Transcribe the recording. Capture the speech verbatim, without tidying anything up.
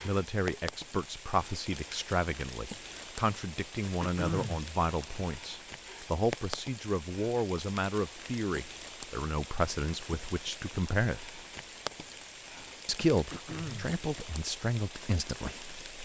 Military experts prophesied extravagantly, contradicting one another on vital points. The whole procedure of war was a matter of theory. There were no precedents with which to compare it. He was killed, trampled, and strangled instantly.